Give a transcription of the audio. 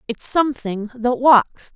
It's something that walks.